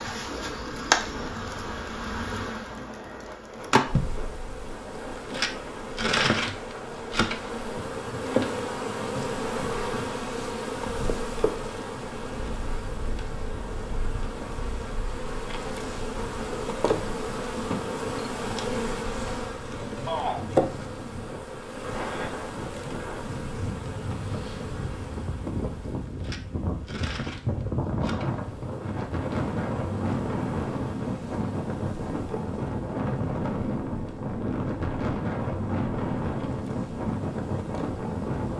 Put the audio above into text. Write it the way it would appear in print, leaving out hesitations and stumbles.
(no speech)